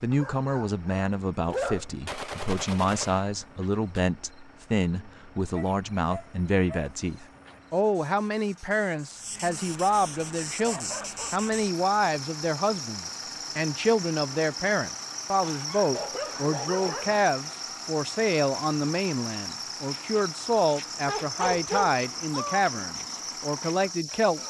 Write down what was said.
The newcomer was a man of about 50, approaching my size, a little bent, thin, with a large mouth and very bad teeth. Oh, how many parents has he robbed of their children? How many wives of their husbands, and children of their parents? Father's boat, or drove calves for sale on the mainland, or cured salt after high tide in the caverns, or collected kelp